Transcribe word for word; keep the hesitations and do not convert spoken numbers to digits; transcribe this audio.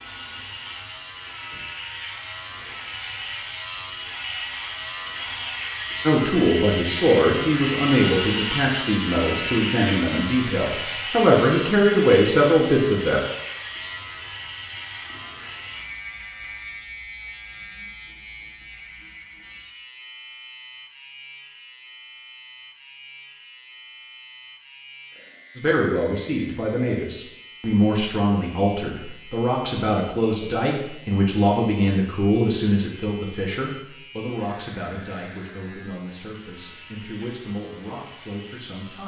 No tool but his sword, he was unable to detach these metals to examine them in detail. However, he carried away several bits of them. It was very well received by the natives. We more strongly altered. The rocks about a closed dike, in which lava began to cool as soon as it filled the fissure, or the rocks about a dike which opened on the surface, and through which the molten rock flowed for some time.